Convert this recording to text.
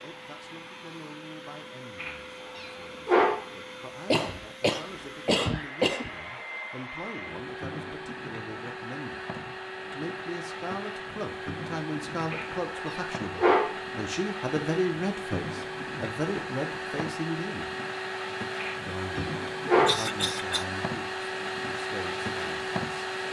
That's not the rule by any means. But however, as long as it becomes reasonable, employ one that I was particularly recommended to make me a scarlet cloak at the time when scarlet cloaks were fashionable, and she had a very red face indeed.